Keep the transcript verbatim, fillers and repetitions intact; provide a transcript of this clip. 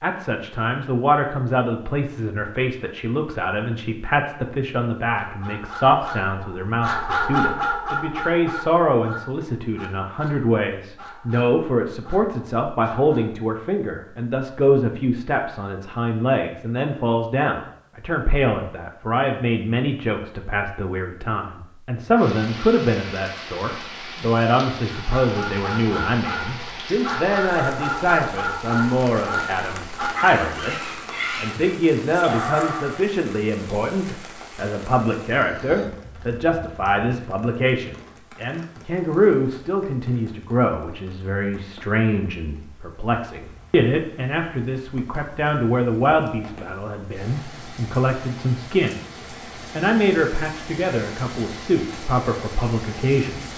At such times the water comes out of the places in her face that she looks out of, and she pats the fish on the back and makes soft sounds with her mouth to soothe it. It betrays sorrow and solicitude in a hundred ways. No, for it supports itself by holding to her finger, and thus goes a few steps on its hind legs, and then falls down. I turn pale at that, for I have made many jokes to pass the weary time, and some of them could have been of that sort, though I had honestly supposed that they were new when I made them. Since then I have deciphered some more of Adam's hieroglyphs, and think he has now become sufficiently important as a public character to justify this publication. And the kangaroo still continues to grow, which is very strange and perplexing. We did it, and after this we crept down to where the wild beast battle had been and collected some skins, and I made her patch together a couple of suits proper for public occasions.